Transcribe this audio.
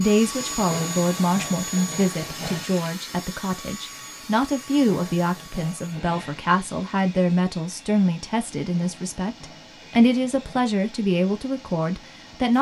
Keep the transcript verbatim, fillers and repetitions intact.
Days which followed Lord Marshmoreton's visit to George at the cottage, not a few of the occupants of Belpher Castle had their mettle sternly tested in this respect, and it is a pleasure to be able to record that not